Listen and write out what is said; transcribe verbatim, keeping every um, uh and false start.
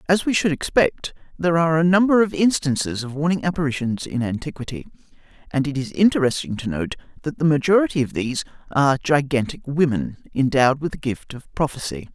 As we should expect, there are a number of instances of warning apparitions in antiquity, and it is interesting to note that the majority of these are gigantic women endowed with the gift of prophecy.